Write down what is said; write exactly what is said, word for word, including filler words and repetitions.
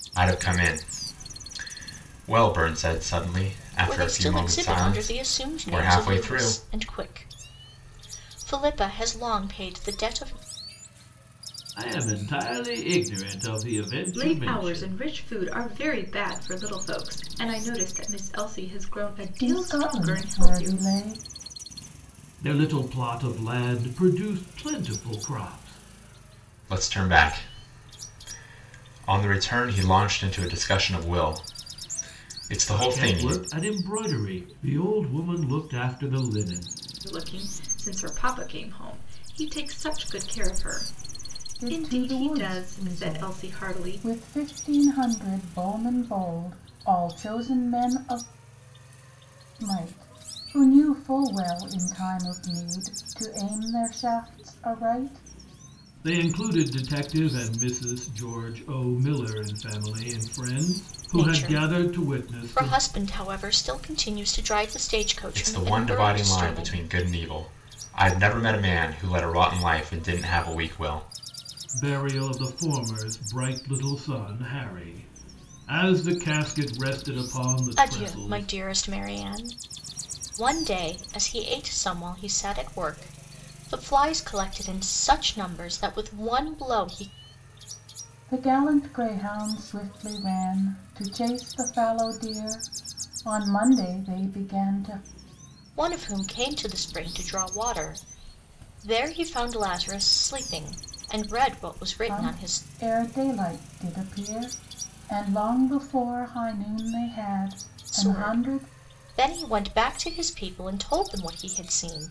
I'd have come in. Well, Burns said suddenly, after well, a few moments' silence, we're halfway through. And quick. Philippa has long paid the debt of... I am entirely ignorant of the event you mentioned. Late hours and rich food are very bad for little folks, and I noticed that Miss Elsie has grown a deal stronger and healthier. Their little plot of land produced plentiful crops. Let's turn back. On the return, he launched into a discussion of Will. It's the whole thing. Looked at embroidery. The old woman looked after the linen. Looking since her papa came home. He takes such good care of her. Indeed he woods, does, said Elsie heartily. With fifteen hundred bowmen bold, all chosen men of might, who knew full well in time of need to aim their shafts aright. They included Detective and Missus George O. Miller and family and friends, who Nature. had gathered to witness... Her husband, however, still continues to drive the stagecoach... It's the one dividing line between good and evil. I've never met a man who led a rotten life and didn't have a weak will. Burial of the former's bright little son, Harry. As the casket rested upon the Adieu, trestles... my dearest Marianne. One day, as he ate some while he sat at work, the flies collected in such numbers that with one blow he... The gallant greyhound swiftly ran to chase the fallow deer. On Monday they began to... One of whom came to the spring to draw water. There he found Lazarus sleeping, and read what was written um, on his... Ere daylight did appear, and long before high noon they had an hundred... Then he went back to his people and told them what he had seen.